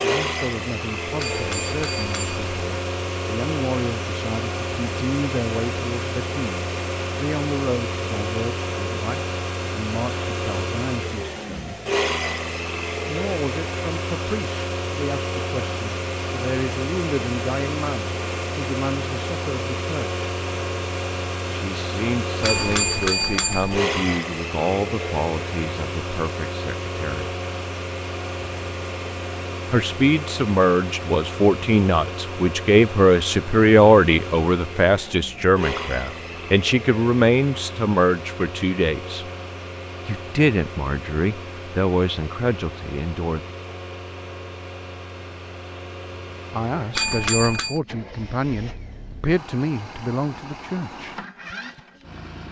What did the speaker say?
So with nothing positively certain in the future, the young warriors decided to continue their way towards their king, be on the road to divert to the right, and march to Calzine to Spain. Nor was it from caprice they asked the question, for there is a wounded and dying man who demands the succor of the church. She seemed suddenly to have become imbued with all the qualities of the perfect secretary. Her speed submerged was 14 knots, which gave her a superiority over the fastest German craft, and she could remain submerged for 2 days. "You didn't, Marjorie!" There was incredulity in Dorothy. "I ask, as your unfortunate companion appeared to me to belong to the church."